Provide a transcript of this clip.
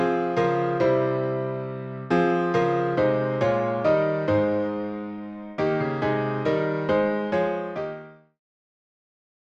(no speech)